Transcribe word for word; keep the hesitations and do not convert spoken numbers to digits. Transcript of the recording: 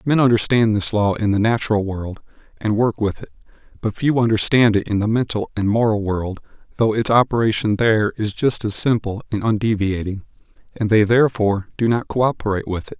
Men understand this law in the natural world and work with it, but few understand it in the mental and moral world, though its operation there is just as simple and undeviating, and they therefore do not cooperate with it.